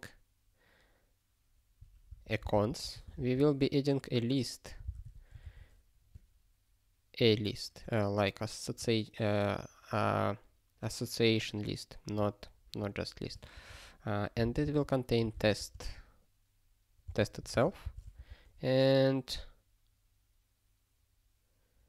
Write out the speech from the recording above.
cons, we will be adding a list like association list, not just list, and it will contain test itself, and